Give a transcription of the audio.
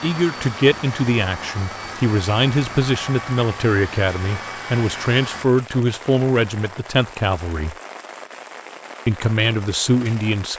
Eager to get into the action, he resigned his position at the military academy and was transferred to his former regiment, the 10th Cavalry, in command of the Sioux Indians